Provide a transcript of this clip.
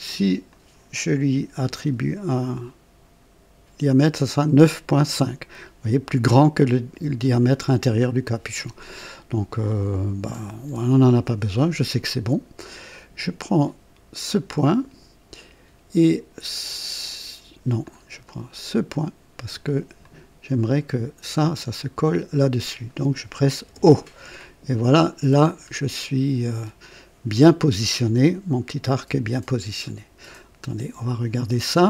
Si je lui attribue un diamètre, ce sera 9,5. Vous voyez, plus grand que le diamètre intérieur du capuchon. Donc, on n'en a pas besoin, je sais que c'est bon. Je prends ce point et... Non, je prends ce point parce que j'aimerais que ça se colle là-dessus. Donc, je presse O. Et voilà, là, je suis bien positionné. Mon petit arc est bien positionné. Attendez, on va regarder ça.